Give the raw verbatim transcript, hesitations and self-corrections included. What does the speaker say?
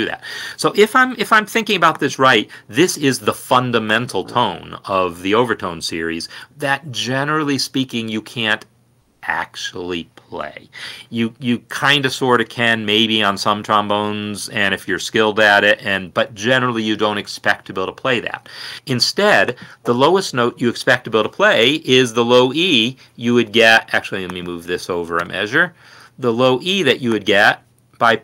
that. So if I'm if I'm thinking about this right, this is the fundamental tone of the Overtone series that, generally speaking, you can't actually play. You you kind of sort of can, maybe on some trombones, and if you're skilled at it, and but generally you don't expect to be able to play that. Instead, the lowest note you expect to be able to play is the low E you would get. Actually, let me move this over a measure. The low E that you would get by